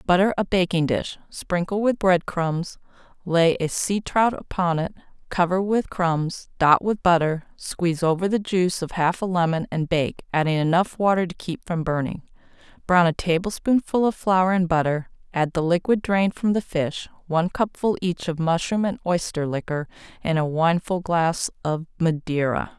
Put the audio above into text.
Butter a baking dish, sprinkle with breadcrumbs, lay a sea trout upon it, cover with crumbs, dot with butter, squeeze over the juice of half a lemon and bake, adding enough water to keep from burning. Brown a tablespoonful of flour in butter, add the liquid drained from the fish, 1 cupful each of mushroom and oyster liquor, and a wineful glass of Madeira.